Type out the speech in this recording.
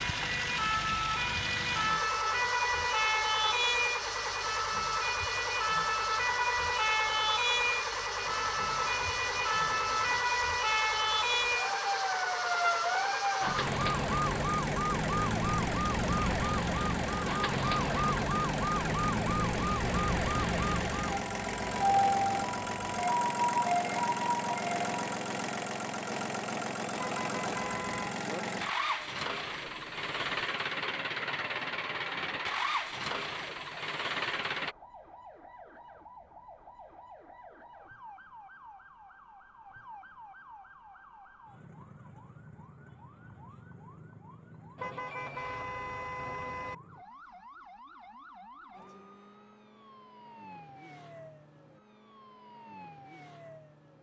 (no speech)